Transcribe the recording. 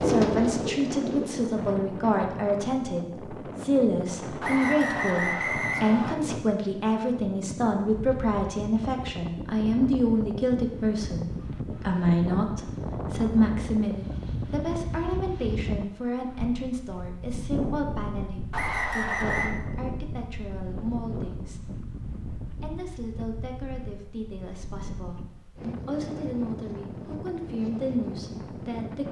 Servants treated with suitable regard are attentive, zealous, and grateful, and consequently everything is done with propriety and affection. I am the only guilty person. Am I not? Said Maximilian. The best ornamentation for an entrance door is simple paneling with bold architectural moldings and as little decorative detail as possible. Also to the notary, who confirmed the news that the